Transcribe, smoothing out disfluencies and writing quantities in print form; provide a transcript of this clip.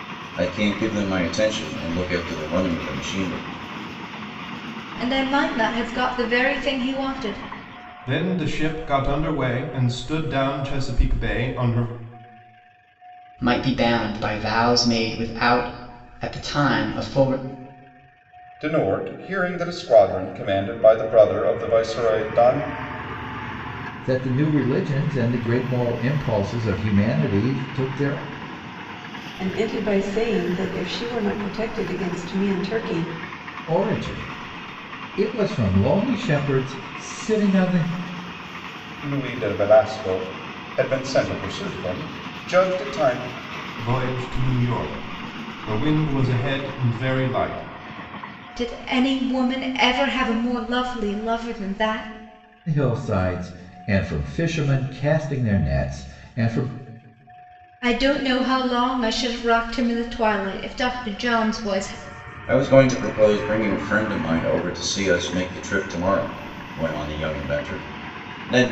I can't give them my attention and look after the running of the machinery. And I might not have got the very thing he wanted. Then the ship got under way and stood down Chesapeake Bay on her... might be bound by vows made without, at the time, a full... De Noort, hearing that a squadron commanded by the brother of the Viceroy Don... that the new religions and the great moral impulses of humanity took their... and ended by saying that if she were not protected against me and Turkey... origin. It was from lonely shepherds sitting on the... Louis de Velasco had been sent to pursue them, judged at time... voyage to New York. The wind was ahead and very light. Did any woman ever have a more lovely lover than that? The hillsides, and from fishermen casting their nets, and from... I don't know how long I should have rocked him in the twilight if Dr. John's voice... I was going to propose bringing a friend of mine over to see us make the trip tomorrow, went on the young inventor.